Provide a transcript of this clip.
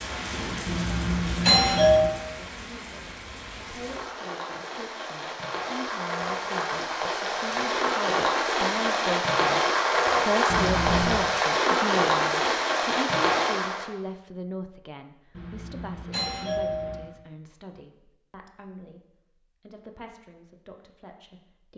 Education, teaching, empowering people to succeed in society and raise their first world literacy of New England. So even before the two left for the North again, Mr. Bassett became vocal to his own study, that only, and of the pesterings of Dr. Fletcher,